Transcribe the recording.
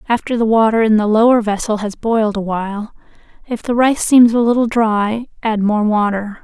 after the water in the lower vessel has boiled a while. If the rice seems a little dry, add more water.